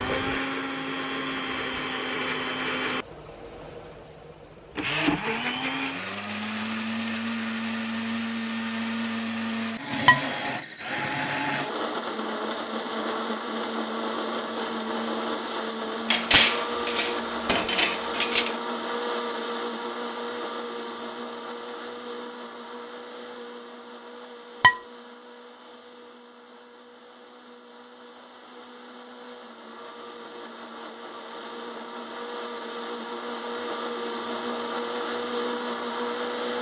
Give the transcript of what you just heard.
(no speech)